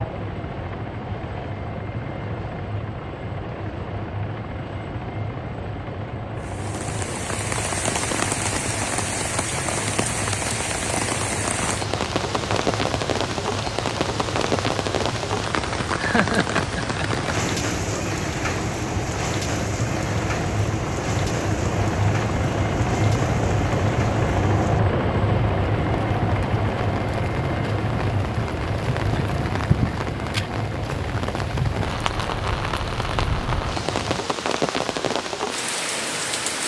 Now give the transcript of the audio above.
(no speech)